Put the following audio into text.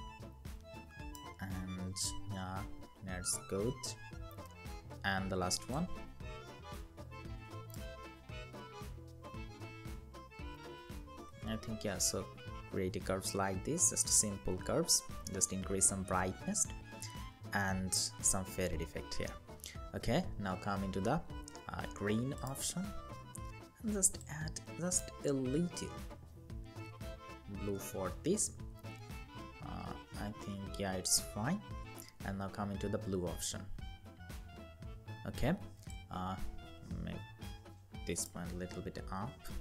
and yeah, that's good. And the last one. I think, yeah, so create a curves like this, just simple curves, just increase some brightness and some faded effect here. Okay, now come into the green option and just add just a little blue for this. I think, yeah, it's fine. And now come into the blue option. Okay, make this point a little bit up